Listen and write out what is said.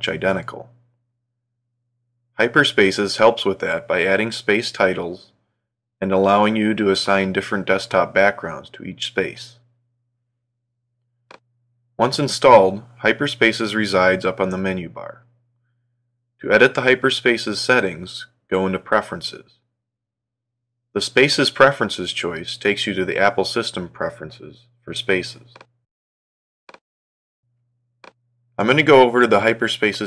identical. Hyperspaces helps with that by adding space titles and allowing you to assign different desktop backgrounds to each space. Once installed, Hyperspaces resides up on the menu bar. To edit the Hyperspaces settings, go into Preferences. The Spaces Preferences choice takes you to the Apple System Preferences for Spaces. I'm going to go over to the Hyperspaces